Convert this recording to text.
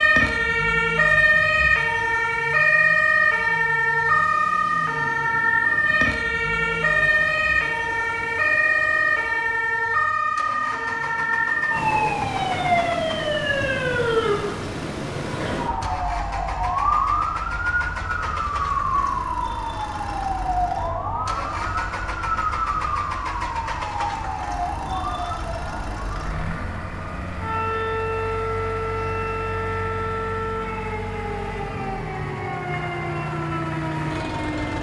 (no speech)